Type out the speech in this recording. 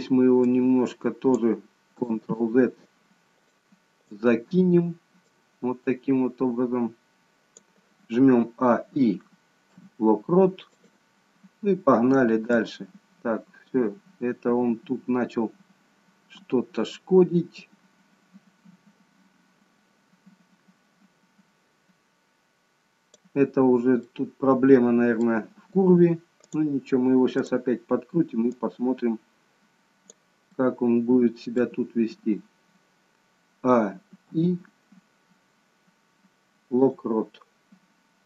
мы его немножко тоже Ctrl-Z закинем. Вот таким вот образом. Жмем А и локрот. И погнали дальше. Так, все. Это он тут начал что-то шкодить. Это уже тут проблема, наверное, в курве. Ну ничего, мы его сейчас опять подкрутим и посмотрим, как он будет себя тут вести. А и локрот.